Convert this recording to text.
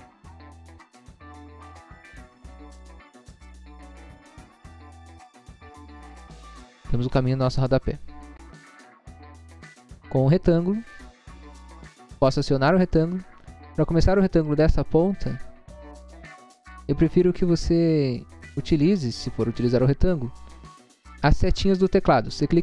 Temos o caminho do nosso rodapé. Com o retângulo, posso acionar o retângulo. Para começar o retângulo dessa ponta, eu prefiro que você utilize, se for utilizar o retângulo, as setinhas do teclado. Você clica